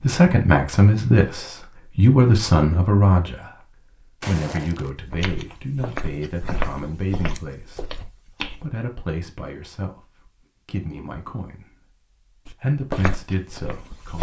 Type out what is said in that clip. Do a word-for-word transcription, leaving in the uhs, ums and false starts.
The second maxim is this: you are the son of a Raja. Whenever you go to bathe, do not bathe at the common bathing place, but at a place by yourself. Give me my coin." And the Prince did so,